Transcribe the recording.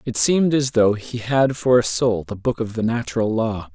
It seemed as though he had for a soul the book of the natural law,